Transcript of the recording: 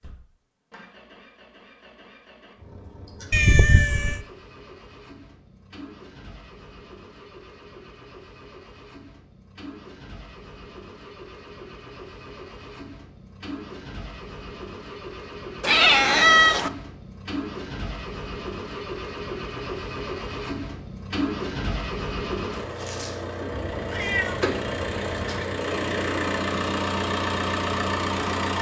(no speech)